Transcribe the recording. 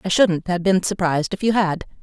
I shouldn't have been surprised if you had.